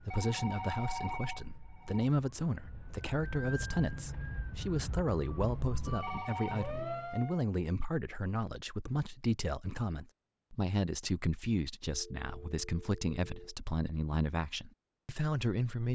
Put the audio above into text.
the position of the house in question, the name of its owner, the character of its tenants. She was thoroughly well posted up in every item, and willingly imparted her knowledge with much detail and comment. My head is too confused just now with this conflicting evidence to plan any line of action. I found her information